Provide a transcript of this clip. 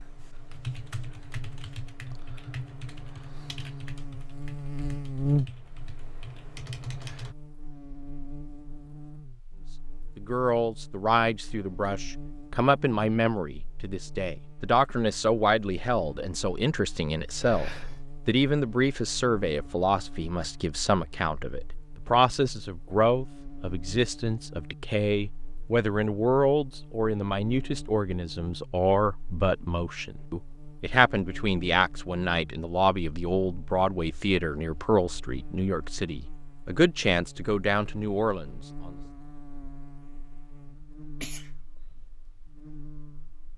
The girls, the rides through the brush come up in my memory to this day. The doctrine is so widely held and so interesting in itself that even the briefest survey of philosophy must give some account of it. The processes of growth, of existence, of decay, whether in worlds or in the minutest organisms, are but motion. It happened between the acts one night in the lobby of the old Broadway Theater near Pearl Street, New York City. A good chance to go down to New Orleans on